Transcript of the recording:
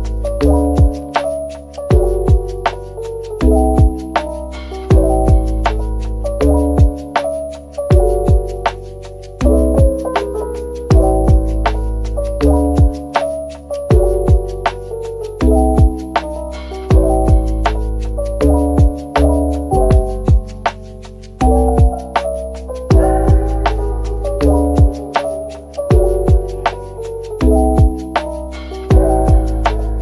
(no speech)